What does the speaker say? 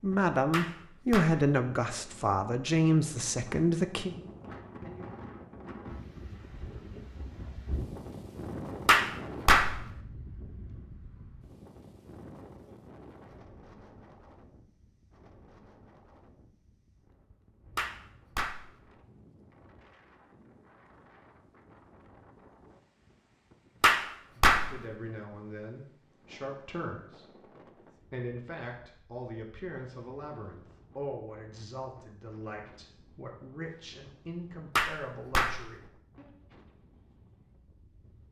Madam, you had an august father, James II, the king. Every now and then, sharp turns, and in fact, all the appearance of a labyrinth. Oh, what exalted delight! What rich and incomparable luxury!